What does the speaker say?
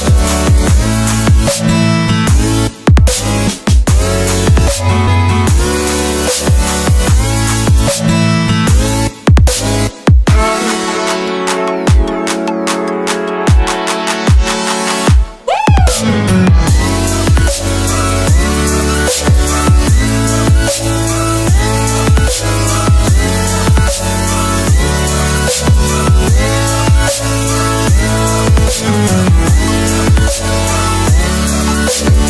(no speech)